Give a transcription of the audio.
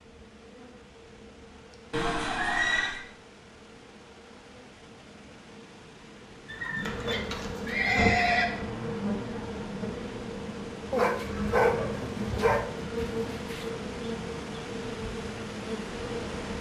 (no speech)